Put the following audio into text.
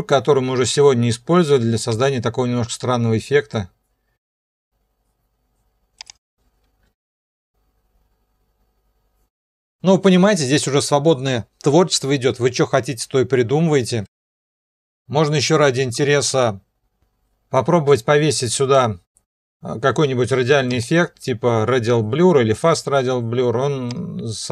который мы уже сегодня использовали для создания такого немножко странного эффекта. Ну, вы понимаете, здесь уже свободное творчество идет. Вы что хотите, то и придумываете. Можно еще ради интереса попробовать повесить сюда какой-нибудь радиальный эффект, типа Radial Blur или Fast Radial Blur. Он